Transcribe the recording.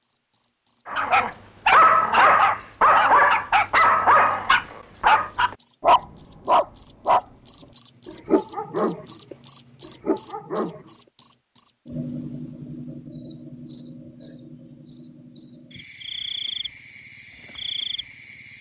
(no speech)